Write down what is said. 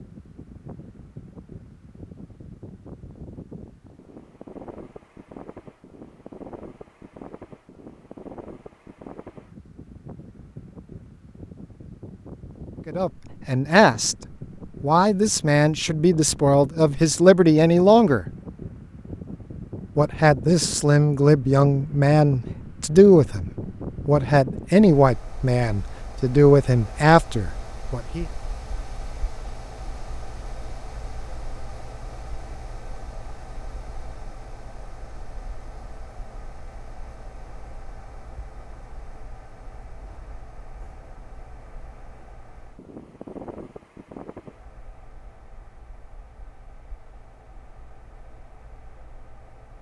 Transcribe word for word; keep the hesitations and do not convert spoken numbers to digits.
Up and asked why this man should be despoiled of his liberty any longer. What had this slim, glib young man to do with him? What had any white man to do with him after what he...